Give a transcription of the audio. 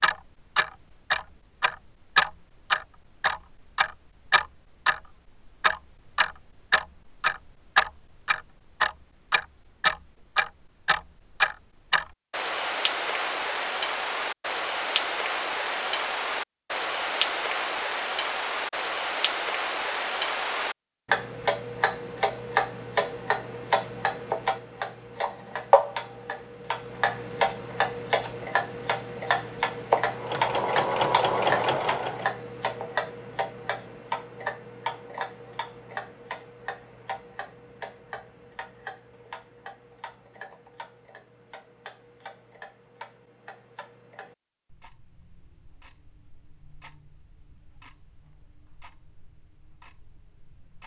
(no speech)